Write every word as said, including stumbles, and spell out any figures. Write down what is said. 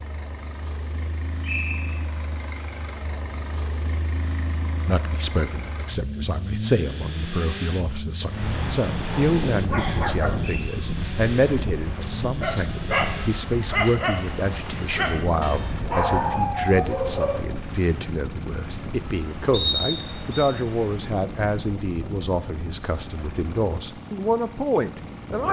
Not to be spoken of, except as I might say among the parochial officers such as myself. The old man picked his young fingers, and meditated for some seconds, his face working with agitation the while, as if he dreaded something and feared to know the worst. It being a cold night, the Dodger wore his hat, as, indeed, was often his custom within doors. "On a point, and I